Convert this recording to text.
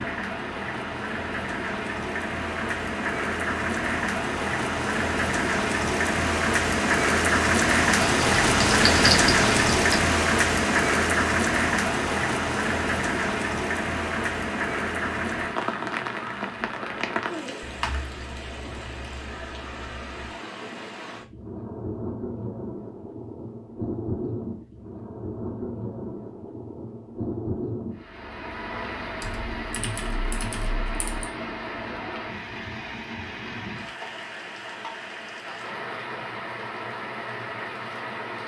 (no speech)